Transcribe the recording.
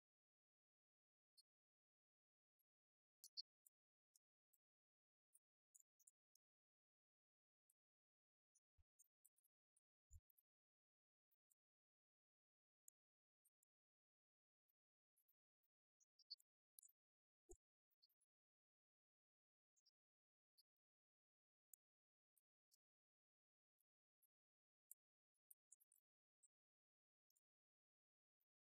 (no speech)